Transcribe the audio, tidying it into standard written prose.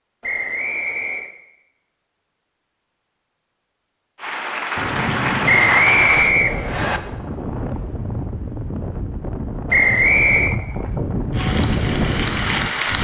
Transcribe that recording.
(no speech)